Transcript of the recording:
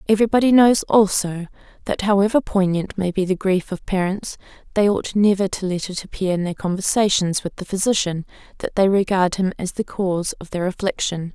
Everybody knows also that however poignant may be the grief of parents, they ought never to let it appear in their conversations with the physician that they regard him as the cause of their affliction.